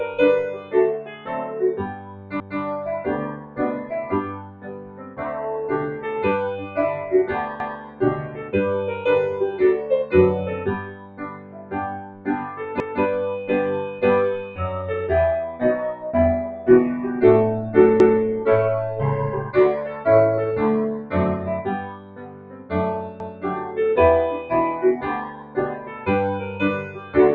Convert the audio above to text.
(no speech)